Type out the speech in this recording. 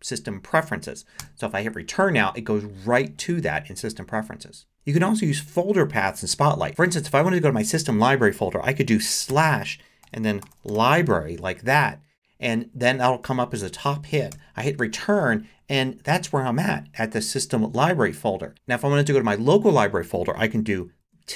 System Preferences. So if I hit Return now it goes right to that in System Preferences. You can also use folder paths in Spotlight. For instance, if I wanted to go to my System Library folder I could do / and then Library like that. And then that'll come up as a top hit. I hit Return and that's where I'm at the System Library folder. Now if I wanted to go to my local library folder I can do